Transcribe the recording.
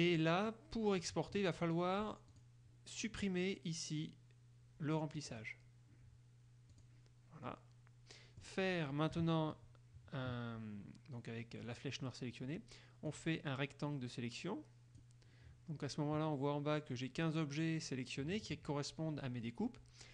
Et là, pour exporter, il va falloir supprimer ici le remplissage. Voilà. Faire maintenant, donc avec la flèche noire sélectionnée, on fait un rectangle de sélection. Donc à ce moment-là, on voit en bas que j'ai 15 objets sélectionnés qui correspondent à mes découpes.